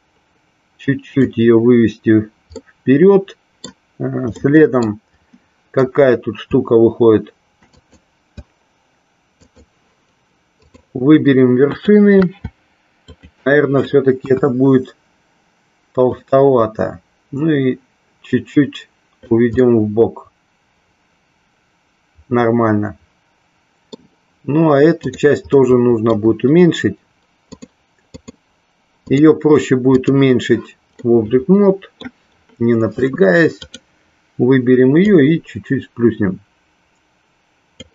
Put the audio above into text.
чуть-чуть ее вывести вперед. Следом какая тут штука выходит. Выберем вершины. Наверное, все-таки это будет толстовато. Ну и чуть-чуть уведем в бок. Нормально. Ну а эту часть тоже нужно будет уменьшить. Ее проще будет уменьшить в Object Mode, не напрягаясь. Выберем ее и чуть-чуть сплюснем.